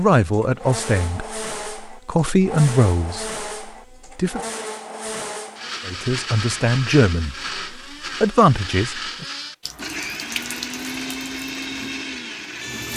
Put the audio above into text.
Arrival at Ostend. Coffee and rolls. Different operators understand German. Advantages.